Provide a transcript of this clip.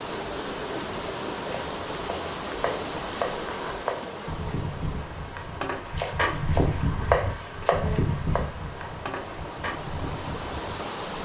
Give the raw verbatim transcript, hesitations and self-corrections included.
mm